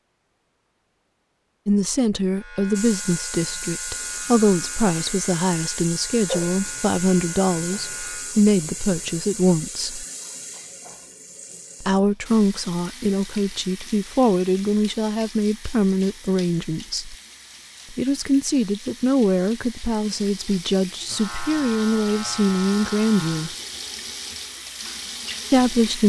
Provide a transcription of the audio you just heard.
In the center of the business district, although its price was the highest in the schedule, $500, we made the purchase at once. Our trunks are in Okochi to be forwarded when we shall have made permanent arrangements. It was conceded that nowhere could the Palisades be judged superior in the way of scenery and grandeur. Established in